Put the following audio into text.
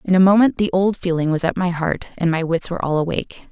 In a moment, the old feeling was at my heart, and my wits were all awake.